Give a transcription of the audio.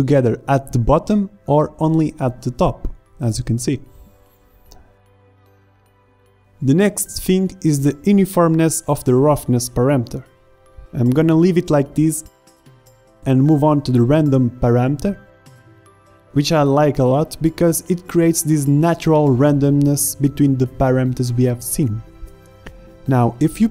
together at the bottom or only at the top, as you can see. The next thing is the uniformness of the roughness parameter. I'm gonna leave it like this and move on to the random parameter, which I like a lot because it creates this natural randomness between the parameters we have seen. Now, if you